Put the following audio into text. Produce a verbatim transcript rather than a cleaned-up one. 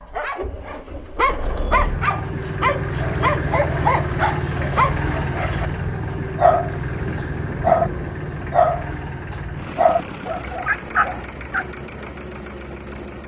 (no speech)